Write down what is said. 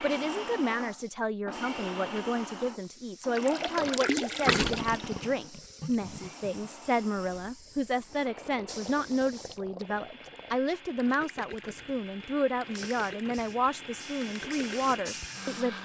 But it isn't good manners to tell your company what you're going to give them to eat, so I won't tell you what she said we could have to drink. Messy things, said Marilla, whose aesthetic sense was not noticeably developed. I lifted the mouse out with a spoon and threw it out in the yard, and then I washed the spoon in 3 waters. It lived